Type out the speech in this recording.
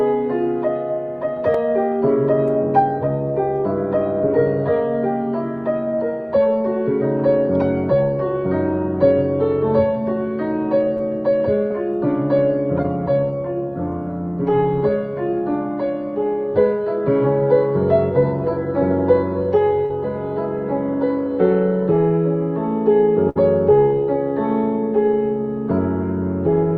(no speech)